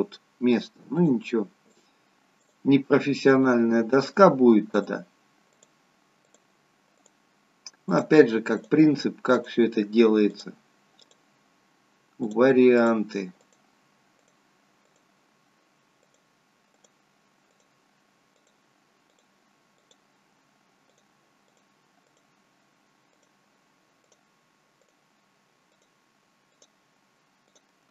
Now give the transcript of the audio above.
вот место. Ну ничего. Непрофессиональная доска будет тогда. Но опять же, как принцип, как все это делается. Варианты.